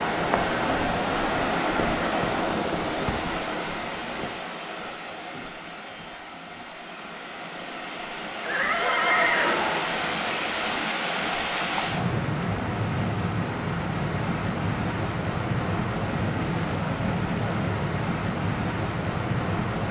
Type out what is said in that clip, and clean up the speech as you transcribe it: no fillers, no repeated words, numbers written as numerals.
(no speech)